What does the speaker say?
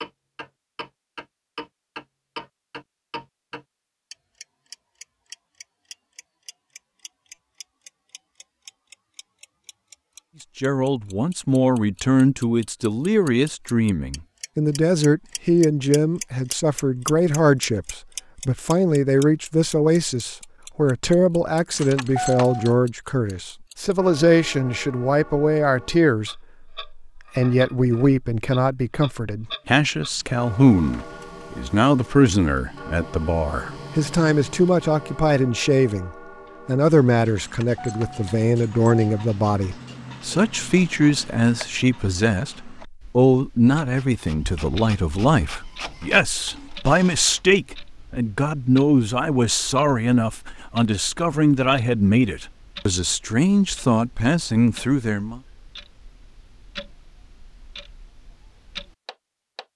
Gerald once more returned to its delirious dreaming. In the desert, he and Jim had suffered great hardships, but finally they reached this oasis where a terrible accident befell George Curtis. Civilization should wipe away our tears, and yet we weep and cannot be comforted. Cassius Calhoun is now the prisoner at the bar. His time is too much occupied in shaving and other matters connected with the vain adorning of the body. Such features as she possessed owe not everything to the light of life. Yes, by mistake, and God knows I was sorry enough on discovering that I had made it. There was a strange thought passing through their minds.